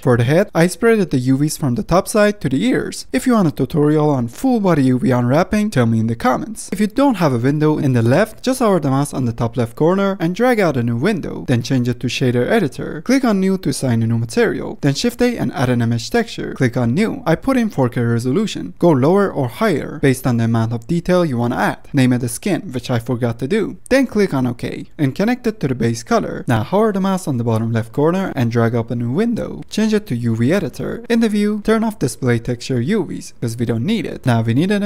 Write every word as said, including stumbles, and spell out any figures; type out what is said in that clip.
For the head, I spreaded the U Vs from the top side to the ears. If you want a tutorial on full body U V unwrapping, tell me in the comments. If you don't have a window in the left, just hover the mouse on the top left corner and drag out a new window. Then change it to shader editor. Click on new to assign a new material. Then shift A and add an image texture. Click on new. I put in four K resolution. Go lower or higher based on the amount of detail you want to add. Name it a skin, which I forgot to do. Then click on OK and connect it to the base color. Now hover the mouse on the bottom left corner and drag up a new window. Change it to U V editor. In the view, turn off display texture U Vs because we don't need it. Now we need an